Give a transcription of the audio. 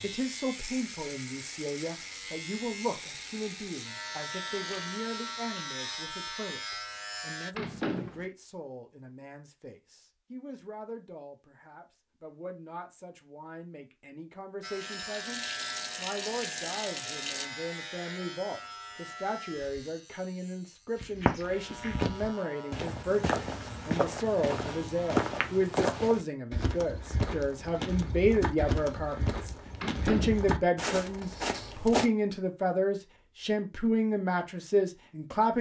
It is so painful in you, Celia, that you will look at human beings as if they were merely animals with a toilet, and never see the great soul in a man's face. He was rather dull, perhaps, but would not such wine make any conversation pleasant? My Lord Dives remains in the family vault. The statuaries are cutting an inscription graciously commemorating his virtue and the sorrows of his heir, who is disposing of his goods. Sisters have invaded the upper apartments, pinching the bed curtains, poking into the feathers, shampooing the mattresses, and clapping